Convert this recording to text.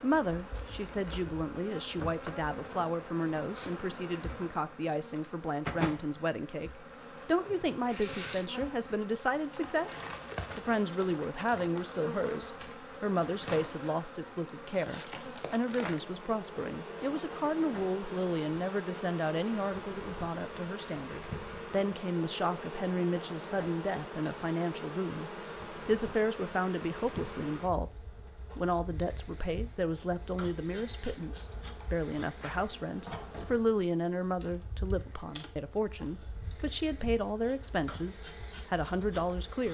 "Mother," she said jubilantly as she wiped a dab of flour from her nose and proceeded to concoct the icing for Blanche Remington's wedding cake, "don't you think my business venture has been a decided success?" The friends really worth having were still hers. Her mother's face had lost its look of care, and her business was prospering. It was a cardinal rule with Lilian never to send out any article that was not up to her standard. Then came the shock of Henry Mitchell's sudden death and of financial ruin. His affairs were found to be hopelessly involved. When all the debts were paid, there was left only the merest pittance, barely enough for house rent, for Lilian and her mother to live upon. They had a fortune, but she had paid all their expenses, had $100 clear